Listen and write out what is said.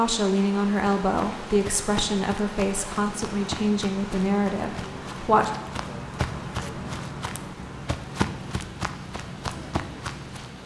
Tasha leaning on her elbow, the expression of her face constantly changing with the narrative.